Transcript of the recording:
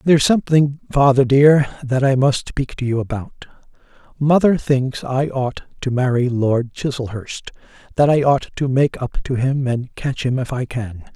There's something, father dear, that I must speak to you about. Mother thinks I ought to marry Lord Chislehurst, that I ought to make up to him and catch him if I can.